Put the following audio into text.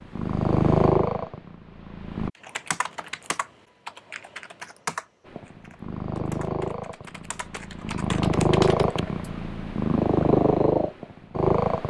(no speech)